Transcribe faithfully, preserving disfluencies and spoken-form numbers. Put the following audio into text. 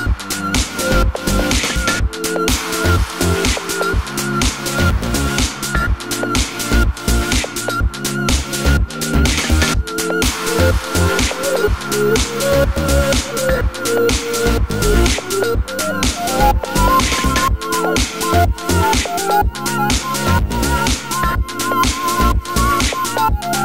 (no speech)